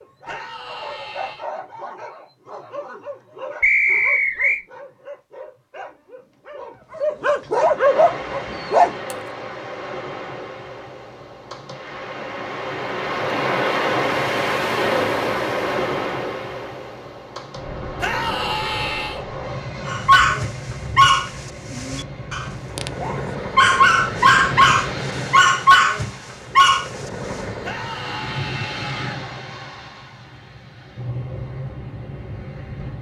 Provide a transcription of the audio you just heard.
(no speech)